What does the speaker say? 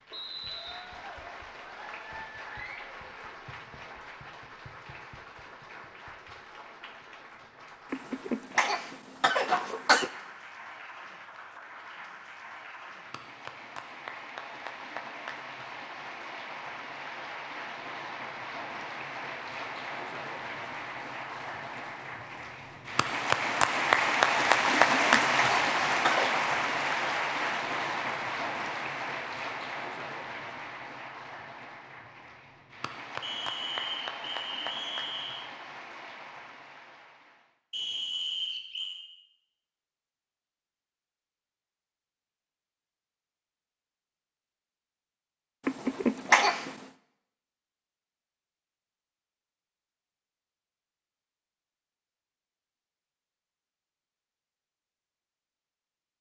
(no speech)